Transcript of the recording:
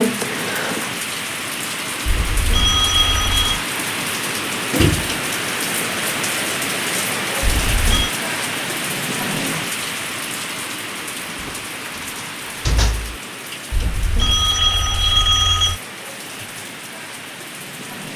(no speech)